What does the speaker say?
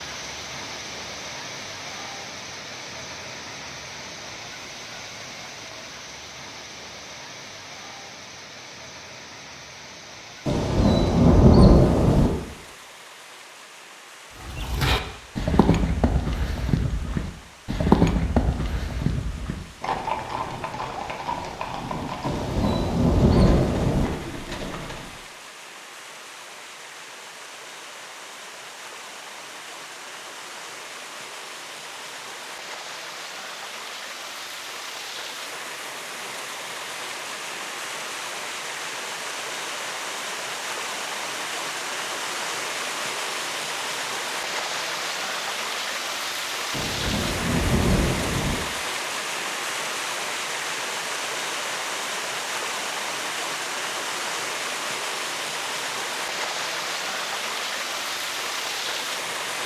(no speech)